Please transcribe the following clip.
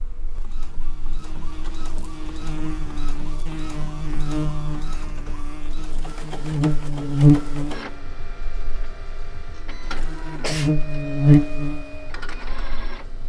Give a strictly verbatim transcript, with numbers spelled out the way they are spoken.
(no speech)